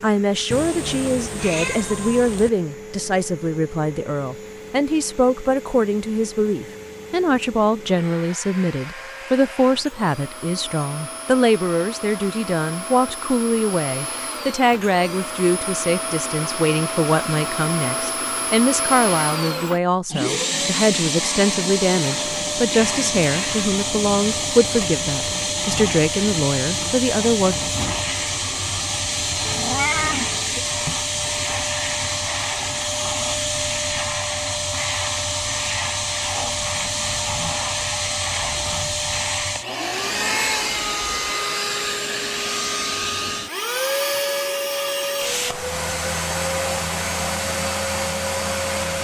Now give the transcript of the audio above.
"I am as sure that she is dead as that we are living," decisively replied the Earl, and he spoke but according to his belief. And Archibald generally submitted, for the force of habit is strong. The labourers, their duty done, walked coolly away. The tag-rag withdrew to a safe distance, waiting for what might come next, and Miss Carlyle moved away also. The hedge was extensively damaged, but Justice Hare, to whom it belonged, would forgive that. Mr. Drake and the lawyer, for the other work.